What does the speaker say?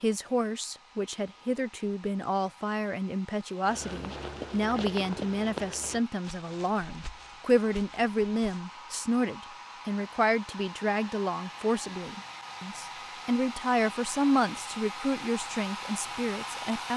His horse, which had hitherto been all fire and impetuosity, now began to manifest symptoms of alarm, quivered in every limb, snorted, and required to be dragged along forcibly, and retire for some months to recruit your strength and spirits at